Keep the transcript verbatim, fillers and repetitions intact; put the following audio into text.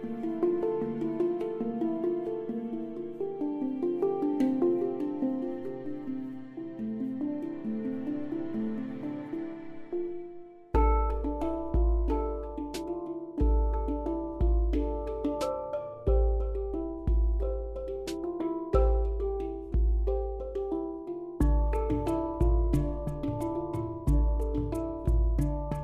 (no speech)